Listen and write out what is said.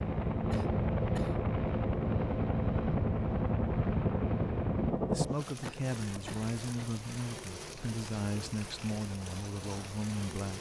The smoke of the cabin was rising above the mountain, and his eyes next morning on the little old woman in black